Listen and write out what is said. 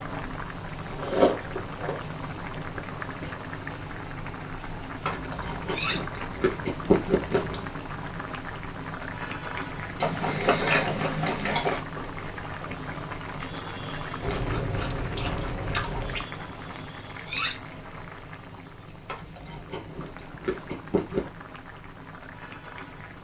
(no speech)